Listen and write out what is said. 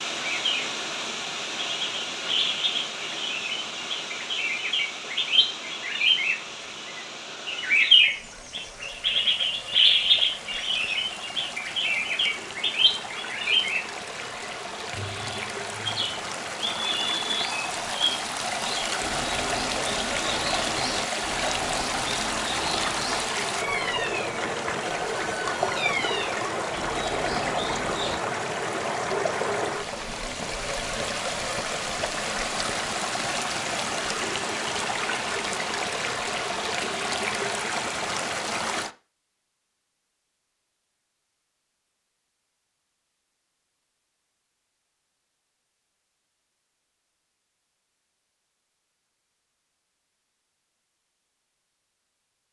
(no speech)